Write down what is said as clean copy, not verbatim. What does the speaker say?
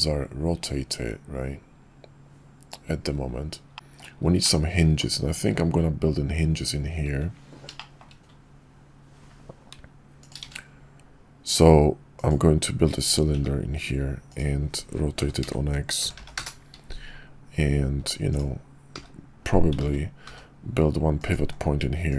are rotated, right? At the moment we need some hinges, and I think I'm gonna build in hinges in here. So I'm going to build a cylinder in here and rotate it on X, and, you know, probably build one pivot point in here